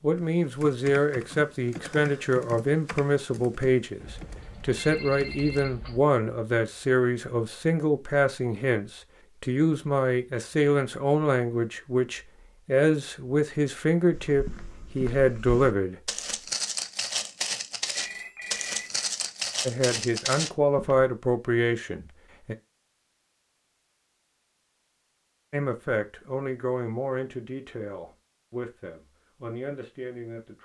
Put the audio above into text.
What means was there except the expenditure of impermissible pages, to set right even one of that series of single passing hints, to use my assailant's own language, which, as with his fingertip he had delivered, had his unqualified appropriation. Same effect, only going more into detail with them, on the understanding that the